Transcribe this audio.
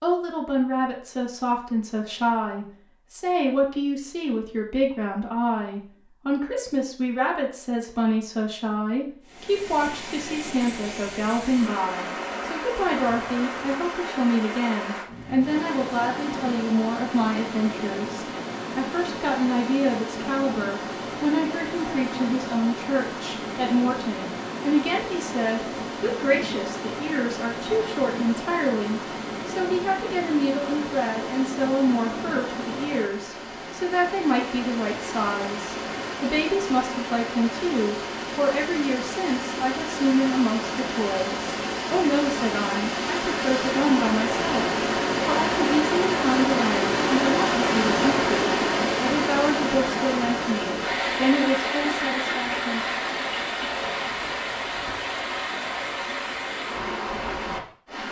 "O little Bun Rabbit, so soft and so shy, Say, what do you see with your big round eye?" "On Christmas we rabbits," says Bunny, so shy, "Keep watch to see Santa go galloping by." So good bye, Dorothy. I hope we shall meet again, and then I will gladly tell you more of my adventures. I first got an idea of Excalibur when I heard him preach in his own church at Morton, and again he said, "Good gracious, the ears are too short entirely!" So he had to get a needle and thread and sew on more fur to the ears, so that they might be the right size. The babies must have liked him, too, for every year since I have seen them amongst the toys. "Oh no," said I prefer to run by myself, for I can easily find the way, and I want to see the country." I devoured the books they lent me. Then it was full satisfaction.